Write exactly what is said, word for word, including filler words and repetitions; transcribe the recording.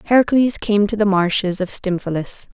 Heracles came to the marshes of Stymphalus.